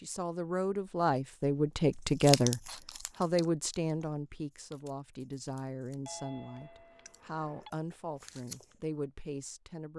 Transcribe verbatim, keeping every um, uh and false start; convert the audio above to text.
She saw the road of life they would take together, how they would stand on peaks of lofty desire in sunlight, how, unfaltering, they would pace tenebrous